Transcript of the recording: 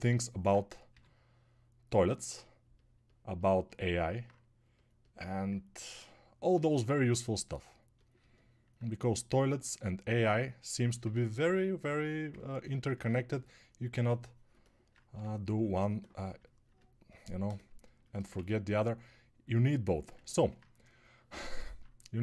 things about toilets, about AI, and all those very useful stuff. Because toilets and AI seems to be very, very interconnected. You cannot do one, you know, and forget the other. You need both. So